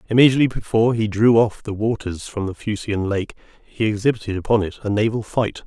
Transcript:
Immediately before he drew off the waters from the Fusian lake, he exhibited upon it a naval fight,